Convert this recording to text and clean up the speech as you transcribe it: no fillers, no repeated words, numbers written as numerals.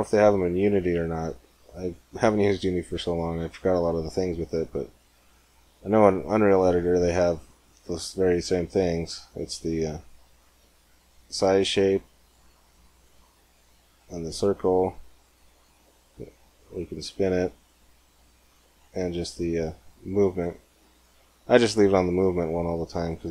if they have them in Unity or not. I haven't used Unity for so long, I forgot a lot of the things with it, but I know in Unreal Editor they have those very same things. It's the size shape and the circle. We can spin it, and just the movement. I just leave it on the movement one all the time because